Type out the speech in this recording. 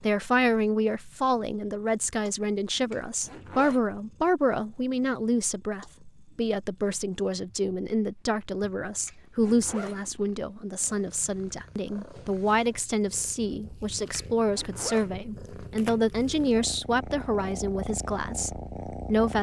They are firing, we are falling, and the red skies rend and shiver us. Barbara, Barbara, we may not loose a breath. Be at the bursting doors of doom, and in the dark deliver us, who loosened the last window on the sun of sudden death. The wide extent of sea, which the explorers could survey, and though the engineer swept the horizon with his glass, no vessel